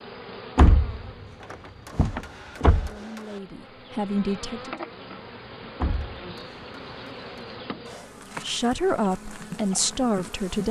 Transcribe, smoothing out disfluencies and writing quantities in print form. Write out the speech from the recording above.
Young lady, having detected... Shut her up and starved her to death.